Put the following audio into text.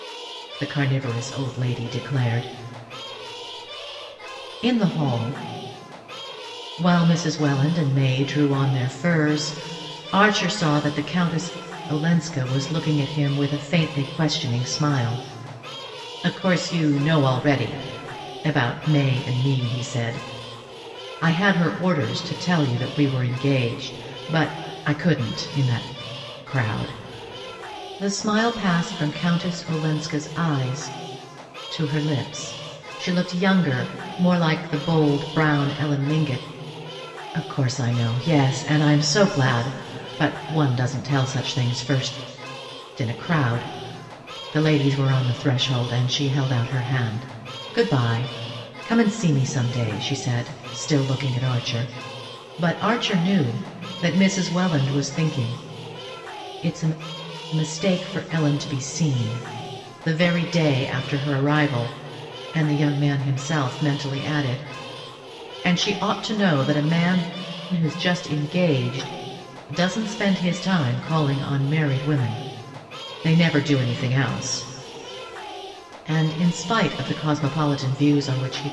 the carnivorous old lady declared. In the hall, while Mrs. Welland and May drew on their furs, Archer saw that the Countess Olenska was looking at him with a faintly questioning smile. "Of course you know already about May and me," he said. "I had her orders to tell you that we were engaged, but I couldn't in that crowd." The smile passed from Countess Olenska's eyes to her lips. She looked younger, more like the bold, brown Ellen Mingott. "Of course I know, yes, and I'm so glad, but one doesn't tell such things first in a crowd." The ladies were on the threshold, and she held out her hand. "Goodbye. Come and see me someday," she said, still looking at Archer. But Archer knew that Mrs. Welland was thinking, "It's a mistake for Ellen to be seen," the very day after her arrival, and the young man himself mentally added, "And she ought to know that a man who's just engaged doesn't spend his time calling on married women. They never do anything else." And in spite of the cosmopolitan views on which he